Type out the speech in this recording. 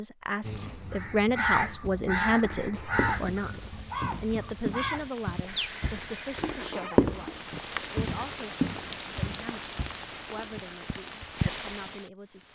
asked if Granite House was inhabited or not, and yet the position of the latter was sufficient to show that it was. It was also certain that inhabitants, whoever they might be, had not been able to